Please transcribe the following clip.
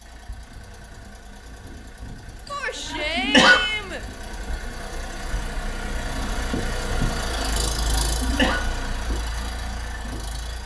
For shame!